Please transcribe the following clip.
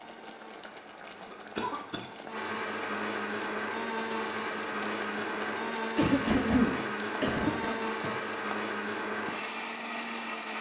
(no speech)